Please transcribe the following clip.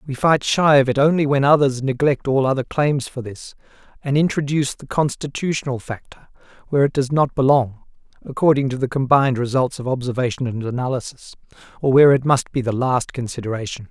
We fight shy of it only when others neglect all other claims for this, and introduce the constitutional factor, where it does not belong, according to the combined results of observation and analysis, or where it must be the last consideration.